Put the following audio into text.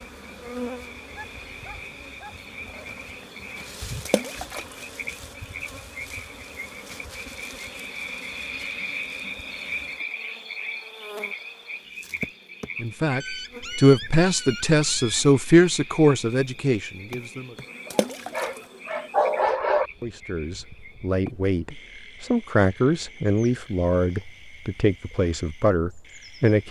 In fact, to have passed the tests of so fierce a course of education gives them oysters, lightweight, some crackers and leaf lard to take the place of butter, and a